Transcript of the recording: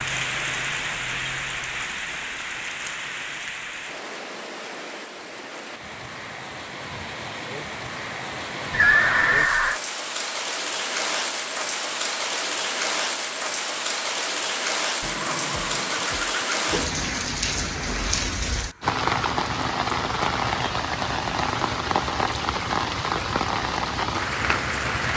(no speech)